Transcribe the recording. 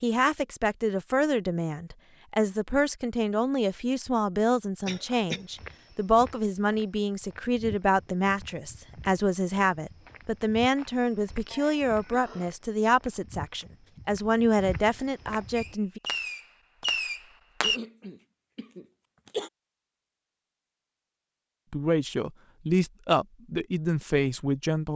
He half expected a further demand, as the purse contained only a few small bills and some change, the bulk of his money being secreted about the mattress, as was his habit. But the man turned with peculiar abruptness to the opposite section, as one who had a definite object in view. Rachel lifted up the hidden face with gentle